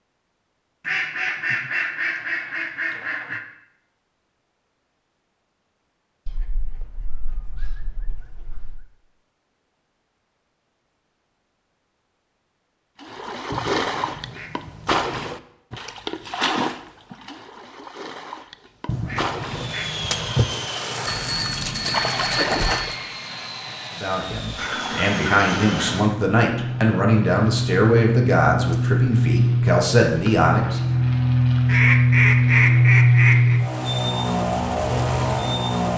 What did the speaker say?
Without him, and behind him slunk the knight, and running down the stairway of the gods with tripping feet, Chalcedon the Onyx.